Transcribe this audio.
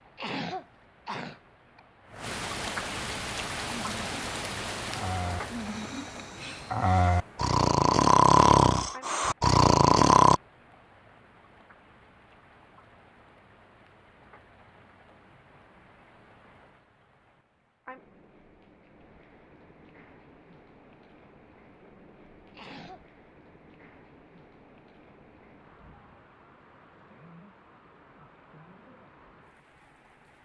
(no speech)